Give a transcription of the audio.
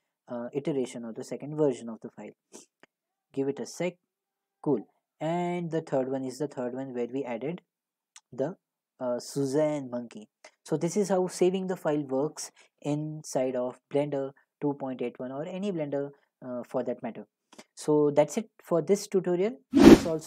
iteration or the second version of the file. Give it a sec. Cool. And the third one is the third one where we added the Suzanne monkey. So this is how saving the file works inside of Blender 2.81 or any Blender for that matter. So that's it for this tutorial. Let's also